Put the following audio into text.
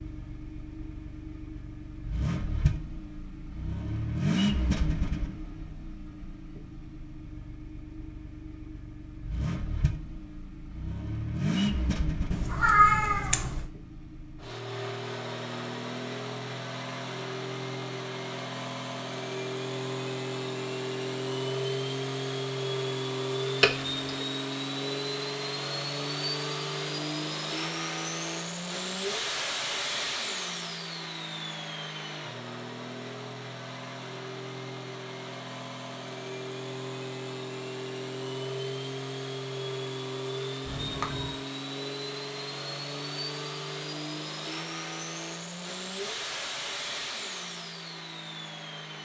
(no speech)